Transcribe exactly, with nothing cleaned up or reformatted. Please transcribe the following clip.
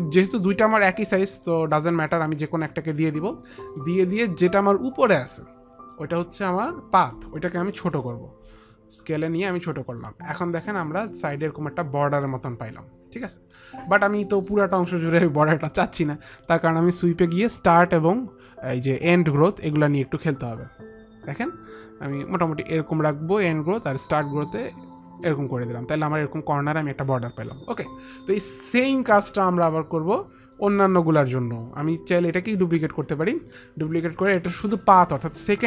যেহেতু দুইটা আমার একই সাইজ তো ডাজেন্ট ম্যাটার, আমি যে কোনো একটাকে দিয়ে দিব। দিয়ে দিয়ে যেটা আমার উপরে আছে ওইটা হচ্ছে আমার পাথ, ওইটাকে আমি ছোট করব, স্কেলে নিয়ে আমি ছোট করলাম। এখন দেখেন আমরা সাইডে এরকম একটা বর্ডারের মতন পাইলাম, ঠিক আছে। বাট আমি তো পুরাটা অংশ জুড়ে বর্ডারটা চাচ্ছি না, তার কারণ আমি সুইপে গিয়ে স্টার্ট এবং এই যে এন্ড গ্রোথ এগুলো নিয়ে একটু খেলতে হবে। দেখেন আমি মোটামুটি এরকম রাখবো এন্ড গ্রোথ, আর স্টার্ট গ্রোথে এরকম করে দিলাম, তাহলে আমার এরকম কর্নারে আমি একটা বর্ডার পেলাম। ওকে, তো এই সেম কাজটা আমরা আবার করব অন্যান্যগুলোর জন্য। আমি চাইলে এটাকেই ডুপ্লিকেট করতে পারি, ডুপ্লিকেট করে এটা শুধু পাথ অর্থাৎ সেকেন্ড